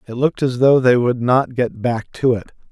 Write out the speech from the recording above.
It looked as though they would not get back to it.